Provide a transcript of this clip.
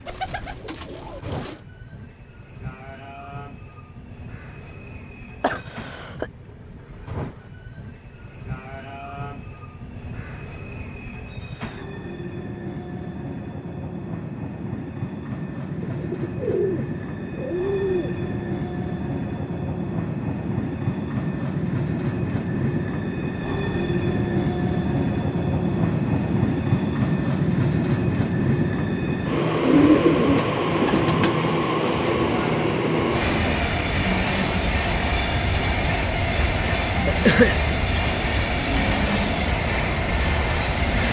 (no speech)